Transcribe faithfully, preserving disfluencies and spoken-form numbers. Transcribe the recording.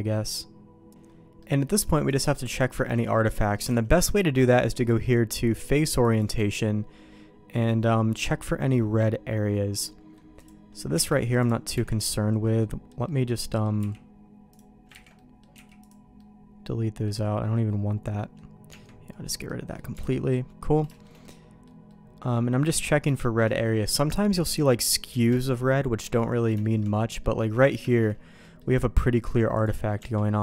I guess. And at this point, we just have to check for any artifacts. And the best way to do that is to go here to face orientation and um, check for any red areas. So this right here, I'm not too concerned with. Let me just um, delete those out. I don't even want that. Yeah, I'll just get rid of that completely. Cool. Um, and I'm just checking for red areas. Sometimes you'll see like skews of red, which don't really mean much, but like right here, we have a pretty clear artifact going on.